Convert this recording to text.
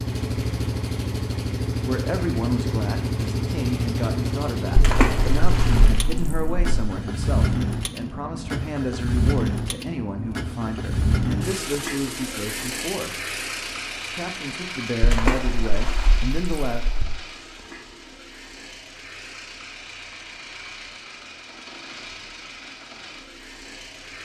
where everyone was glad because the king had gotten his daughter back. But now the king had hidden her away somewhere himself, and promised her hand as a reward to anyone who would find her. And this was the place before. The captain took the bear and led it away, and then the lad...